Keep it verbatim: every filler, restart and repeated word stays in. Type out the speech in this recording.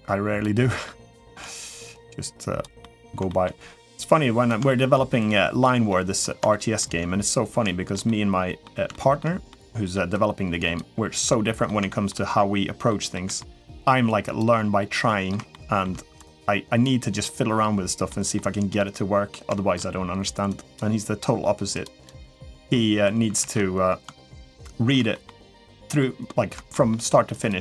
I rarely do. Just uh, go by. It's funny when we're developing uh, Line War, this uh, R T S game, and it's so funny because me and my uh, partner, who's uh, developing the game, we're so different when it comes to how we approach things. I'm like learn by trying, and I, I need to just fiddle around with stuff and see if I can get it to work, otherwise I don't understand. And he's the total opposite. He uh, needs to uh, read it through, like, from start to finish.